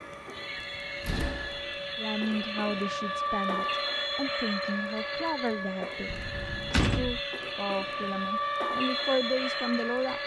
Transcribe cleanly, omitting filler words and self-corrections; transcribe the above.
planning how they should spend it, and thinking how clever they have been. True. Oh, Philemon. Only 4 days from the Lola.